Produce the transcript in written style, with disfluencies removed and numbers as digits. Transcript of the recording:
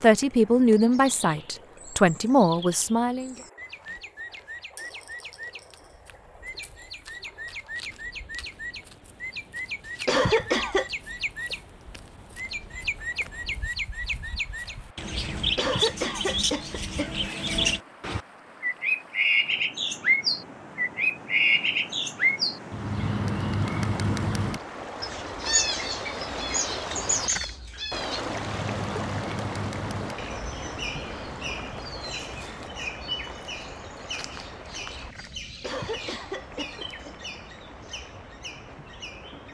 30 people knew them by sight, 20 more with smiling.